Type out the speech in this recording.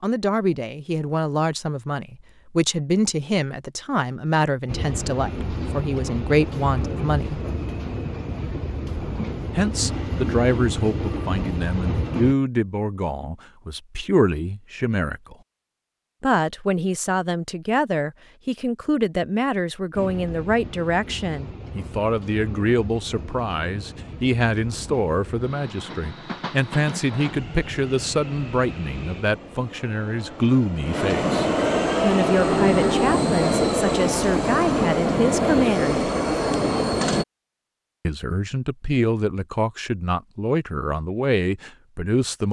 On the Derby day, he had won a large sum of money, which had been to him at the time a matter of intense delight, for he was in great want of money. Hence, the driver's hope of finding them in the Rue de Bourgogne was purely chimerical. But when he saw them together, he concluded that matters were going in the right direction. He thought of the agreeable surprise he had in store for the magistrate, and fancied he could picture the sudden brightening of that functionary's gloomy face. One of your private chaplains, such as Sir Guy, had at his command. His urgent appeal that Lecoq should not loiter on the way produced the